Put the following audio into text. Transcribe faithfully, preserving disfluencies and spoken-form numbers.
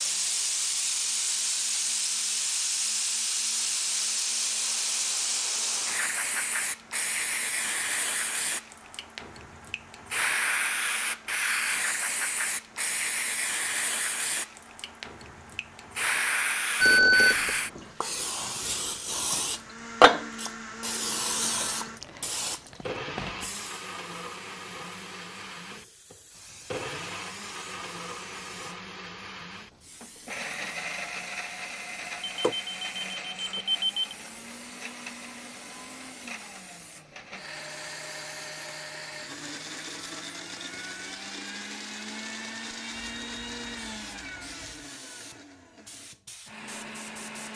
(no speech)